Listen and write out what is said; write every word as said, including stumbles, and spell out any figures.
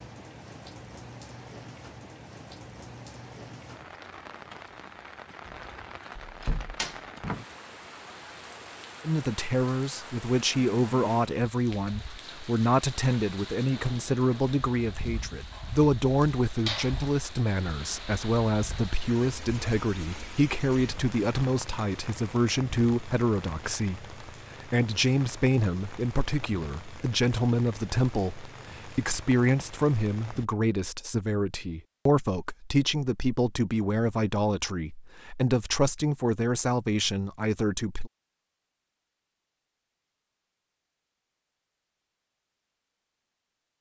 The terrors with which he overawed everyone were not attended with any considerable degree of hatred. Though adorned with the gentlest manners, as well as the purest integrity, he carried to the utmost height his aversion to heterodoxy; and James Bainham, in particular, the gentleman of the Temple, experienced from him the greatest severity. Norfolk, teaching the people to beware of idolatry, and of trusting for their salvation either to